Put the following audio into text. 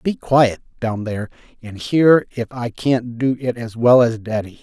be quiet down there and hear if I can't do it as well as Daddy.